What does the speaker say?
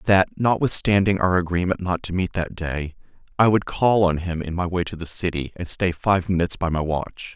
that, notwithstanding our agreement not to meet that day, I would call on him in my way to the city and stay 5 minutes by my watch.